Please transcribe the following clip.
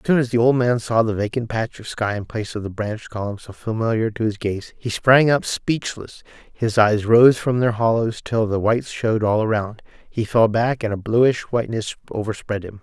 As soon as the old man saw the vacant patch of sky in place of the branched column so familiar to his gaze, he sprang up speechless. His eyes rose from their hollows till the whites showed all around. He fell back, and a bluish whiteness overspread him.